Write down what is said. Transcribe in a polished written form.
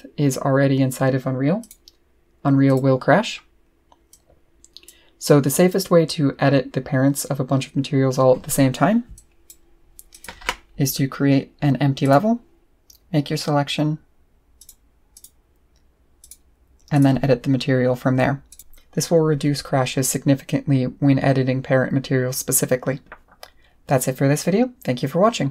is already inside of Unreal, Unreal will crash. So the safest way to edit the parents of a bunch of materials all at the same time is to create an empty level, make your selection, and then edit the material from there. This will reduce crashes significantly when editing parent materials specifically. That's it for this video. Thank you for watching.